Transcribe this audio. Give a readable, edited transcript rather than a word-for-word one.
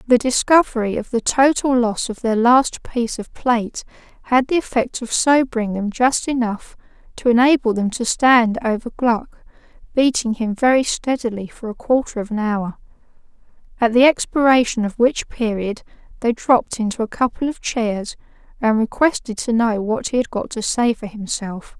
The discovery of the total loss of their last piece of plate had the effect of sobering them just enough to enable them to stand over Gluck, beating him very steadily for a quarter of an hour, at the expiration of which period they dropped into a couple of chairs and requested to know what he had got to say for himself.